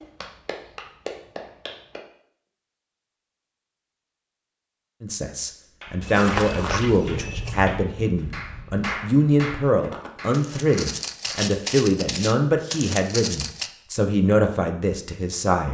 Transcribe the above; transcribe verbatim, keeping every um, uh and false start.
Princess, and found her a jewel which had been hidden, a union pearl unthridded, and a filly that none but he had ridden. So he notified this to his sire.